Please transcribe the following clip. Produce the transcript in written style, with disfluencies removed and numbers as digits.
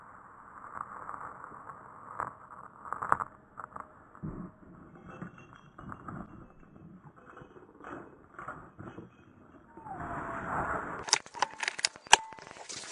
(no speech)